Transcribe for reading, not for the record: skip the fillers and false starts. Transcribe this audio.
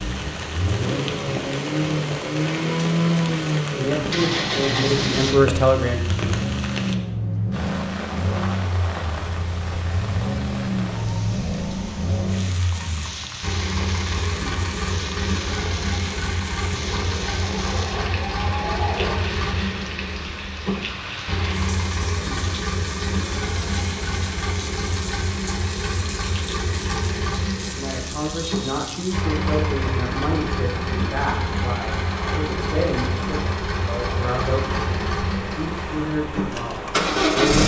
Yep, there's Emperor's Telegram. Congress did not choose to appropriate enough money to pay back by saying for our vote. $200 million.